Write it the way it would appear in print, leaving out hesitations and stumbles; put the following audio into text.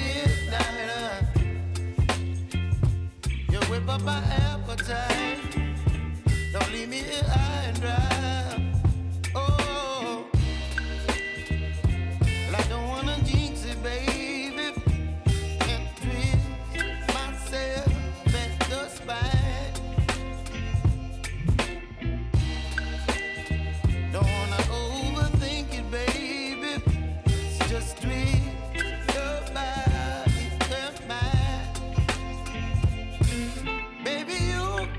midnight. You whip up my appetite. Don't leave me here high and dry. Oh, well, I don't wanna jinx it, baby, and twist myself at the spine. Don't wanna overthink it, baby. It's just twist your body and mine. Baby, you